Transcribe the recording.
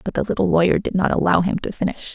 but the little lawyer did not allow him to finish.